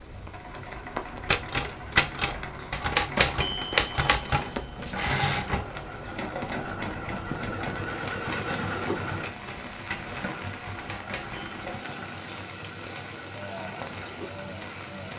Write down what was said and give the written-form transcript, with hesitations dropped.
(no speech)